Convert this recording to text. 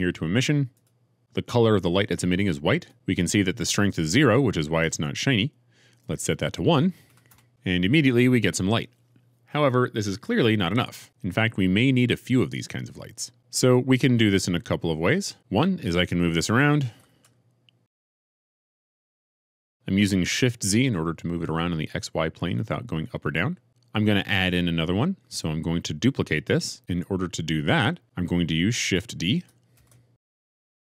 here to emission. The color of the light it's emitting is white. We can see that the strength is 0, which is why it's not shiny. Let's set that to 1, and immediately we get some light. However, this is clearly not enough. In fact, we may need a few of these kinds of lights. So we can do this in a couple of ways. One is I can move this around. I'm using Shift-Z in order to move it around in the XY plane without going up or down. I'm going to add in another one, so I'm going to duplicate this. In order to do that, I'm going to use Shift-D.